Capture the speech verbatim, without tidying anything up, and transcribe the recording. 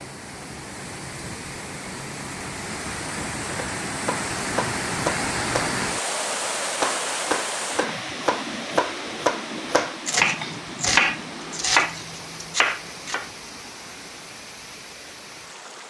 (no speech)